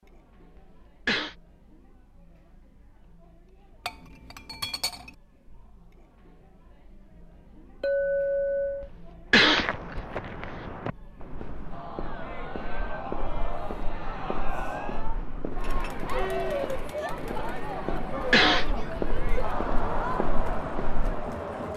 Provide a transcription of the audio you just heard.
(no speech)